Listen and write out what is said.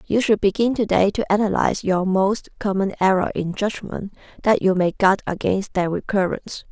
You should begin today to analyze your most common error in judgment that you may guard against their recurrence.